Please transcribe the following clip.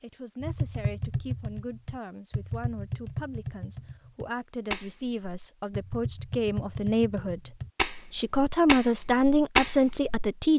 It was necessary to keep on good terms with 1 or 2 publicans who acted as receivers of the poached game of the neighbourhood. She caught her mother standing absently at the tea